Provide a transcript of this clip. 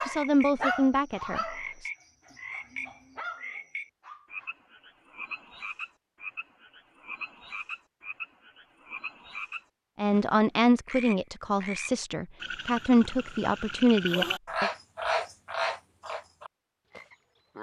She saw them both looking back at her. And on Anne's quitting it to call her sister, Catherine took the opportunity